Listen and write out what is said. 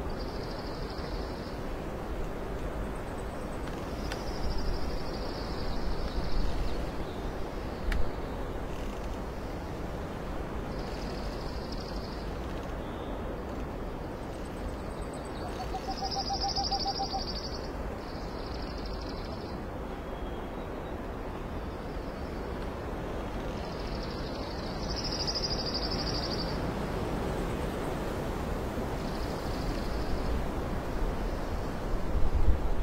(no speech)